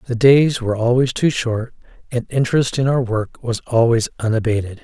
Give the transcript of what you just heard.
The days were always too short, and interest in our work was always unabated.